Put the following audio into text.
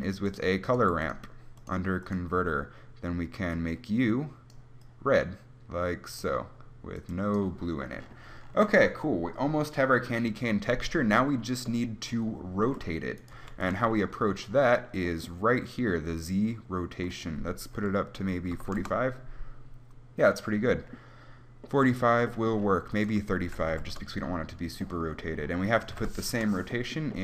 is with a color ramp under converter. Then we can make U red, like so, with no blue in it. Okay, cool. We almost have our candy cane texture. Now we just need to rotate it. And how we approach that is right here, the Z rotation. Let's put it up to maybe 45. Yeah, it's pretty good. 45 will work, maybe 35, just because we don't want it to be super rotated. And we have to put the same rotation in